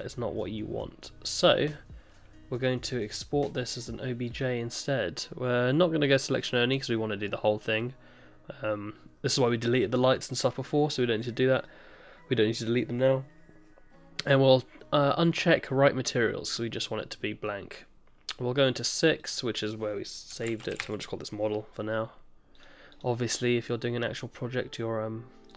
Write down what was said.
It's not what you want. So we're going to export this as an OBJ instead. We're not going to go selection only because we want to do the whole thing. This is why we deleted the lights and stuff before, so we don't need to do that. We don't need to delete them now. And we'll uncheck write materials, so we just want it to be blank. We'll go into 6, which is where we saved it. We'll just call this model for now. Obviously, if you're doing an actual project, your